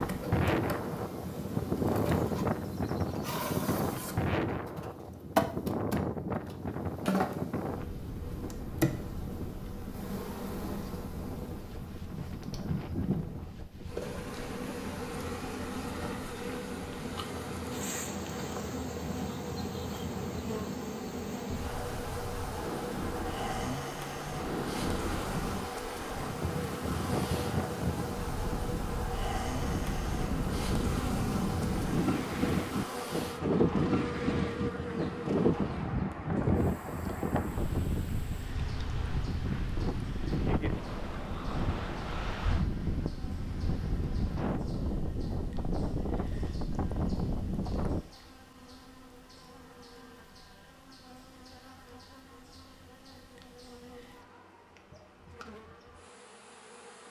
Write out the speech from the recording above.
(no speech)